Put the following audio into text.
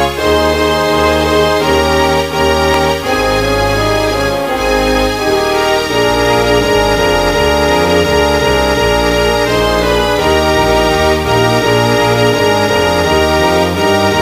(no speech)